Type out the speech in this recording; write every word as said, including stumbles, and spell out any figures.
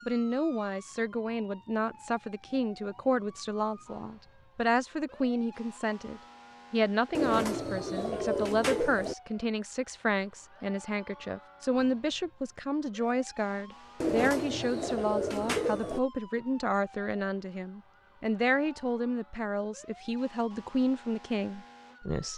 but in no wise Sir Gawain would not suffer the king to accord with Sir Launcelot. But as for the queen, he consented. He had nothing on his person except a leather purse containing six francs and his handkerchief. So when the bishop was come to Joyous Gard, there he showed Sir Launcelot how the Pope had written to Arthur and unto him. And there he told him the perils if he withheld the queen from the king. Yes.